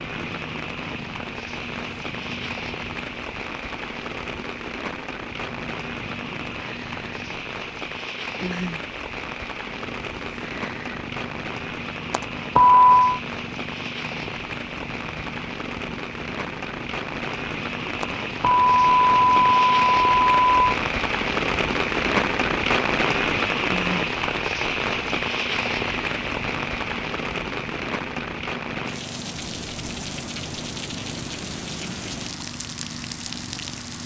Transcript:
(no speech)